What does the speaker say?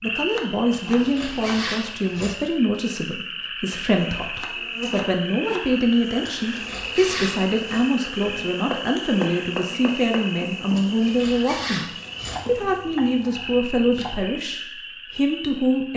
The colored boy's brilliant foreign costume was very noticeable, his friend thought. But when no one paid any attention, Fizz decided Amon's clothes were not unfamiliar to the seafaring men among whom they were walking. Did Arnie leave this poor fellow to perish? Him to whom